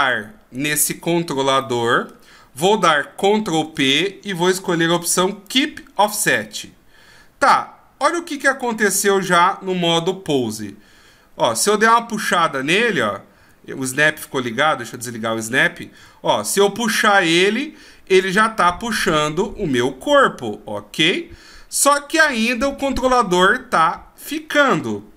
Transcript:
nesse controlador, vou dar Ctrl P e vou escolher a opção Keep Offset. Tá, olha o que aconteceu já no modo Pose. Ó, se eu der uma puxada nele, ó, o snap ficou ligado, deixa eu desligar o snap. Ó, se eu puxar ele, ele já tá puxando o meu corpo, ok? Só que ainda o controlador tá ficando.